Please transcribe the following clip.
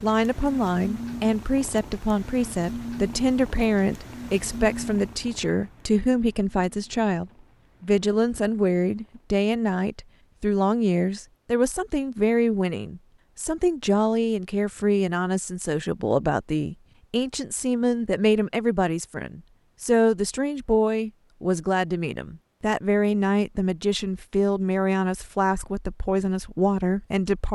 Line upon line, and precept upon precept, the tender parent expects from the teacher to whom he confides his child. Vigilance unwearied, day and night, through long years, there was something very winning, something jolly and carefree and honest and sociable about the ancient seaman that made him everybody's friend. So the strange boy was glad to meet him. That very night the magician filled Mariana's flask with the poisonous water and departed.